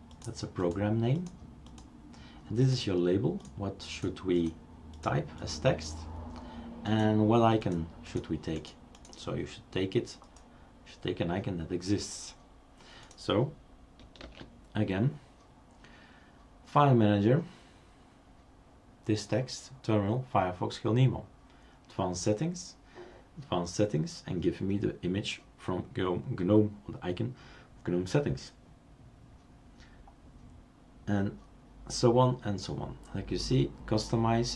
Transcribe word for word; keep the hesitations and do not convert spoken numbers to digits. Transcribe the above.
That's a program name. And this is your label. What should we type as text? And what icon should we take? So you should take it, you should take an icon that exists. So again, File Manager, this text, Terminal, Firefox, GeoNemo. Advanced Settings, Advanced Settings, and give me the image from GNOME, the icon of GNOME Settings. And so on and so on. Like you see, customize